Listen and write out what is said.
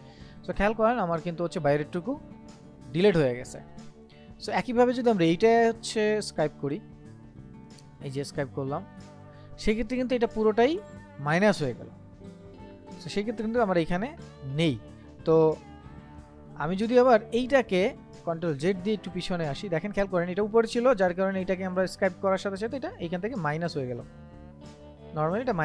So খেয়াল করেন আমার কিন্তু হচ্ছে বাইরেরটুকু ডিলিট হয়ে গেছে। সো একইভাবে যদি আমরা এইটা হচ্ছে স্ক্রাইব করি, এই যে স্ক্রাইব করলাম, সেক্ষেত্রে কিন্তু এটা পুরোটাই মাইনাস হয়ে গেল। সো সেক্ষেত্রে কিন্তু আমার এখানে নেই। তো আমি যদি আবার এইটাকে কন্ট্রোল জেড দিয়ে একটু পিছনে আসি, দেখেন খেয়াল করেন এটা উপরে ছিল, যার কারণে এটাকে আমরা স্ক্রাইব করার সাথে সাথে এটা এইখান থেকে মাইনাস হয়ে গেল। নর্মালি এটা